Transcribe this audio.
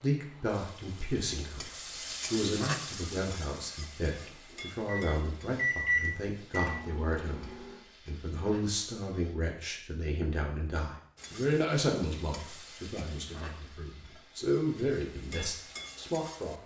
Deep, dark and piercing colour. There was an act of the well-house in bed to draw around the bright fire and thank God they were at home, and for the homeless starving wretch to lay him down and die. Very nice animals, Mom, replied Mr. Martin. So very domestic. Smart frock.